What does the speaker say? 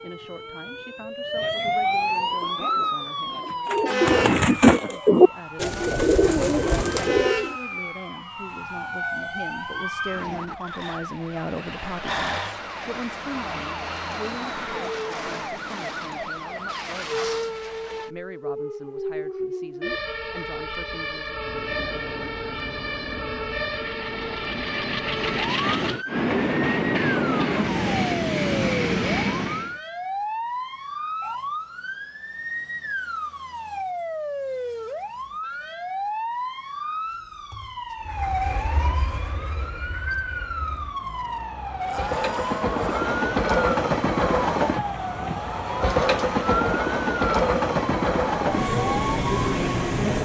In a short time she found herself with a regular and growing business on her hands, and Mrs. Simpson cheerfully added another. He glanced shrewdly at Anne, who was not looking at him, but was staring uncompromisingly out over the poppy field. But when spring came, William Pickle and Mr. Plymouth came to him on a much larger scale. Mary Robinson was hired for the season, and John Perkins was